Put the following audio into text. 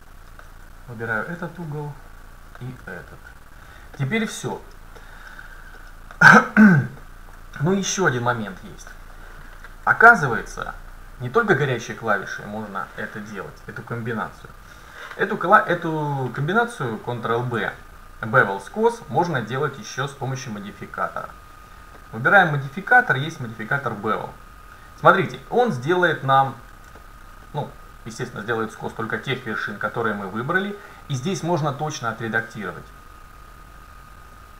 Выбираю этот угол и этот. Теперь все. Ну, еще один момент есть. Оказывается, не только горячей клавишей можно это делать, эту комбинацию. Эту комбинацию Ctrl-B, Bevel Skos, можно делать еще с помощью модификатора. Выбираем модификатор, есть модификатор Bevel. Смотрите, он сделает нам, ну, естественно, сделает скос только тех вершин, которые мы выбрали. И здесь можно точно отредактировать.